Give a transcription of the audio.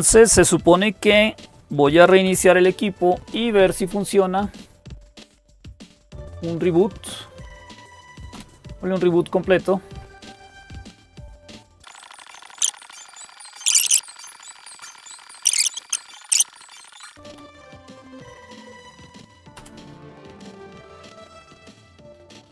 Entonces se supone que voy a reiniciar el equipo y ver si funciona. Un reboot. Un reboot completo.